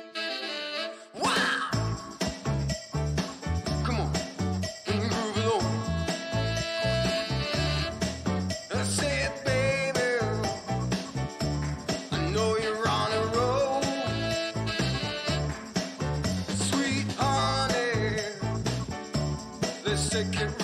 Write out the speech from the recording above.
Let's take it